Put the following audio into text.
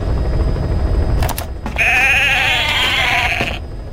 (no speech)